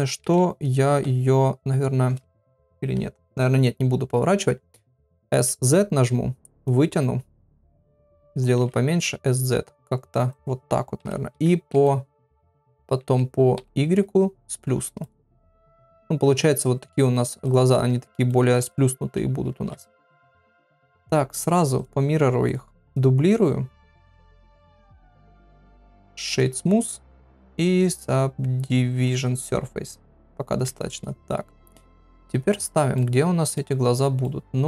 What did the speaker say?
что я ее, наверное, или нет. Наверное, нет, не буду поворачивать. SZ нажму, вытяну. Сделаю поменьше, SZ. Как-то вот так вот, наверное. И потом по Y сплюсну. Ну, получается, вот такие у нас глаза, они такие более сплюснутые будут у нас. Так, сразу по миррору их дублирую. Shade Smooth и Subdivision Surface. Пока достаточно. Так, теперь ставим, где у нас эти глаза будут. Ну,